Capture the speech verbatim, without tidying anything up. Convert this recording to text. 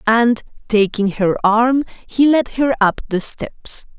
and, taking her arm, he led her up the steps.